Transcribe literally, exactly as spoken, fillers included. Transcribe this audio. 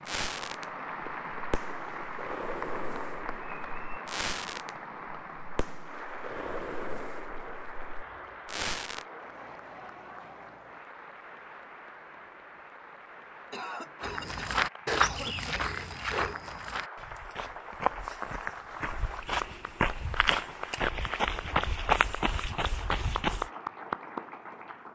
(no speech)